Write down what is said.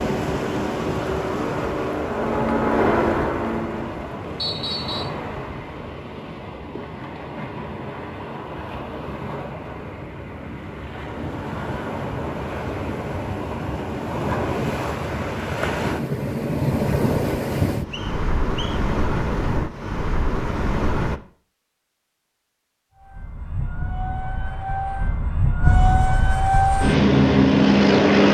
(no speech)